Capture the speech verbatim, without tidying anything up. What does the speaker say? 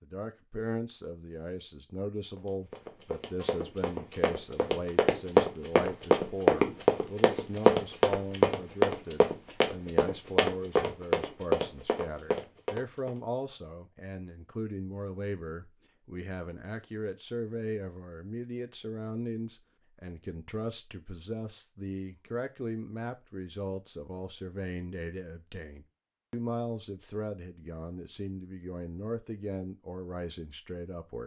The dark appearance of the ice is noticeable, but this has been the case of late since the light is poured. Little snow has fallen or drifted, and the ice flowers are very sparse and scattered. Therefrom also, and including more labor, we have an accurate survey of our immediate surroundings and can trust to possess the correctly mapped results of all surveying data obtained. Two miles of thread had gone, it seemed to be going north again or rising straight upward.